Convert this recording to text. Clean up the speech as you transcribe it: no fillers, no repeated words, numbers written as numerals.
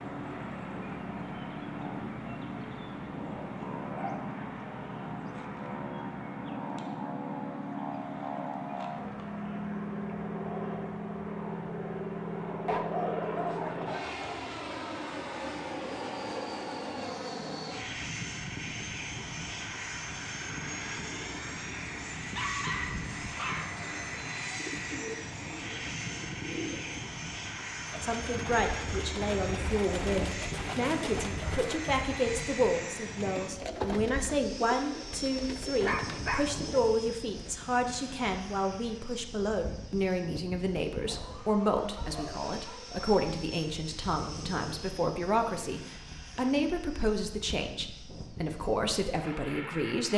Something bright which lay on the floor within. "Now, Kitty, put your back against the wall," said Knowles, "and when I say 1, 2, 3, push the door with your feet as hard as you can while we push below." Merry meeting of the neighbors, or mote, as we call it, according to the ancient tongue of the times before bureaucracy. A neighbor proposes the change, and of course, if everybody agrees,